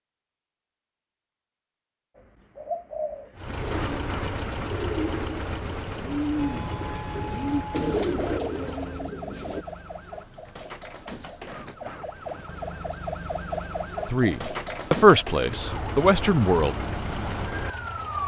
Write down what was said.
3. The first place, the Western world.